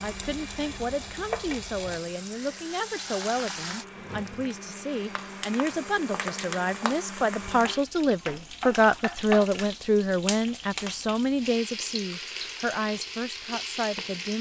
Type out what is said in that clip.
I couldn't think what had come to you so early, and you're looking ever so well again, I'm pleased to see. And here's a bundle just arrived, miss, by the parcels delivery." Forgot the thrill that went through her when, after so many days of sea, her eyes first caught sight of the dim